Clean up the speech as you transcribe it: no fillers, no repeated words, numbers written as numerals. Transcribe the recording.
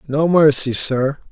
No mercy, sir.